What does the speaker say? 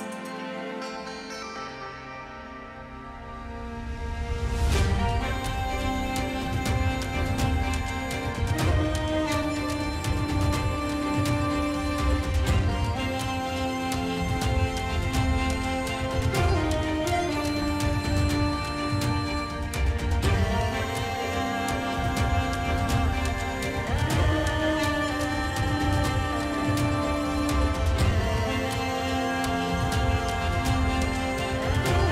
(no speech)